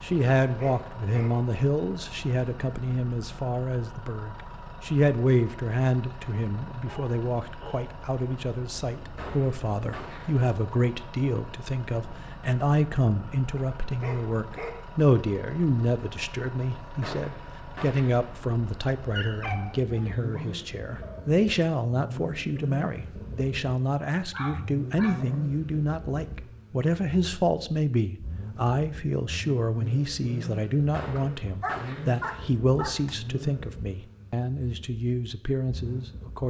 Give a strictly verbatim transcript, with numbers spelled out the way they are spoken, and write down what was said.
She had walked with him on the hills. She had accompanied him as far as the Berg. She had waved her hand to him before they walked quite out of each other's sight. Poor father, you have a great deal to think of, and I come interrupting your work. No, dear, you never disturb me, he said, getting up from the typewriter and giving her his chair. They shall not force you to marry. They shall not ask you to do anything you do not like. Whatever his faults may be, I feel sure when he sees that I do not want him, that he will cease to think of me, and is to use appearances according